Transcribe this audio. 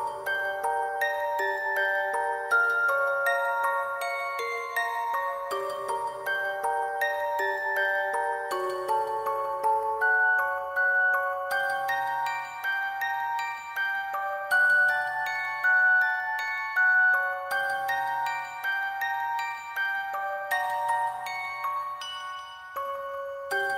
(no speech)